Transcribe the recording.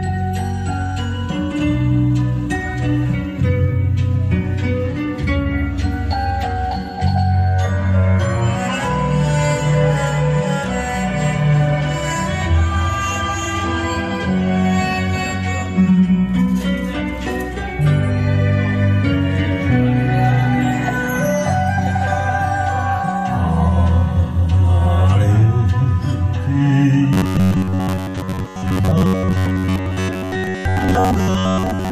(no speech)